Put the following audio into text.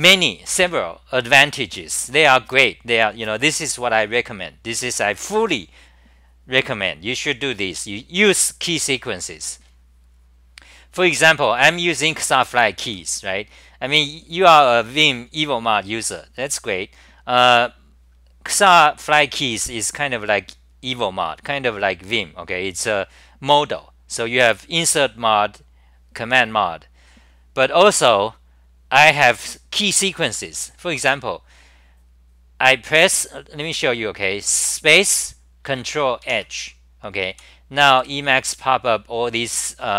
several advantages. They are great. They are, this is what I recommend. I fully recommend. You should do this. You use key sequences. For example, I'm using Xafly keys, right? I mean, you are a Vim EvoMod user. That's great. Xafly keys is kind of like EvoMod, kind of like Vim. Okay, it's a modal. So you have insert mod, command mod, but also I have key sequences. For example, I press, let me show you, okay, space, Control H, okay. Now Emacs pop up all these